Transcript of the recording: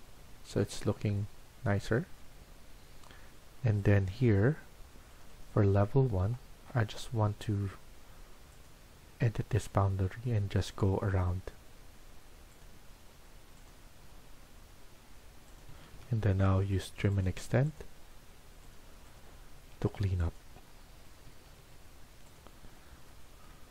So it's looking nicer. And then here for level 1, I just want to edit this boundary and just go around. And then I'll use trim and extend to clean up.